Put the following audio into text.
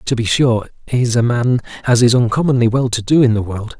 To be sure, he's a man as is uncommonly well to do in the world,